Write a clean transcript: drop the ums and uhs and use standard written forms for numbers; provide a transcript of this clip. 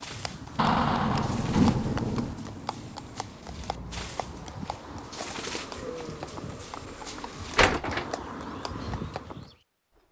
(no speech)